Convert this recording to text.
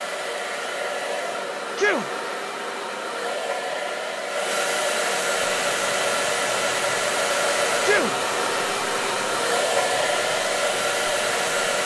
2.